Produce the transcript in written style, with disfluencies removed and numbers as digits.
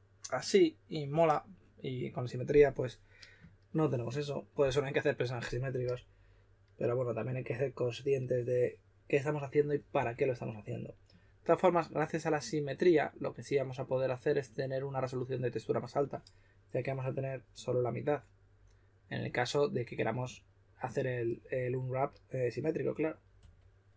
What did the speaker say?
así y mola. Y con simetría pues no tenemos eso. Por eso no hay que hacer personajes simétricos. Pero bueno, también hay que ser conscientes de qué estamos haciendo y para qué lo estamos haciendo. De todas formas, gracias a la simetría, lo que sí vamos a poder hacer es tener una resolución de textura más alta, ya que vamos a tener solo la mitad. En el caso de que queramos hacer el unwrap simétrico, claro.